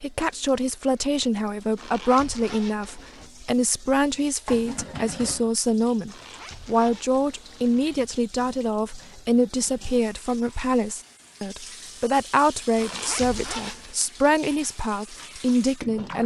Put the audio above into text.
He cut short his flirtation, however, abruptly enough, and sprang to his feet as he saw Sir Norman, while George immediately darted off and disappeared from the palace. But that outraged servitor sprang in his path, indignant and